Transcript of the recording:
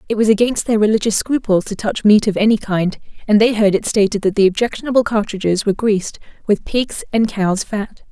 It was against their religious scruples to touch meat of any kind, and they heard it stated that the objectionable cartridges were greased with pigs' and cows' fat.